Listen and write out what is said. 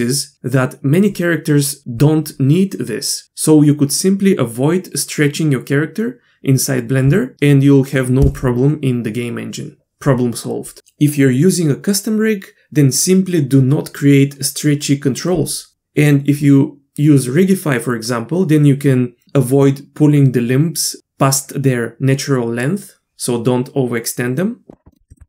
is that many characters don't need this. So you could simply avoid stretching your character inside Blender and you'll have no problem in the game engine. Problem solved. If you're using a custom rig, then simply do not create stretchy controls. And if you use Rigify, for example, then you can avoid pulling the limbs past their natural length, so don't overextend them.